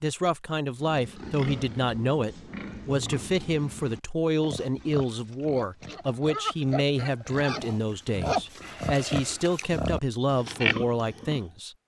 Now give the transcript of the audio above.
This rough kind of life, though he did not know it, was to fit him for the toils and ills of war, of which he may have dreamt in those days, as he still kept up his love for warlike things.